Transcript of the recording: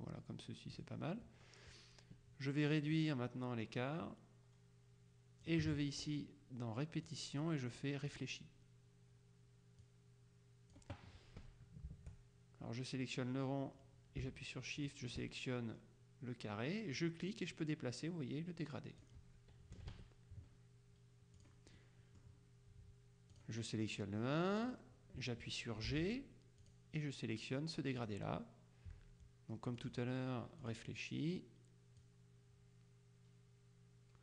Voilà, comme ceci, c'est pas mal. Je vais réduire maintenant l'écart. Et je vais ici dans répétition et je fais réfléchi. Alors je sélectionne le rond et j'appuie sur Shift, je sélectionne le carré, je clique et je peux déplacer, vous voyez, le dégradé. Je sélectionne le 1, j'appuie sur G et je sélectionne ce dégradé là. Donc comme tout à l'heure, réfléchi.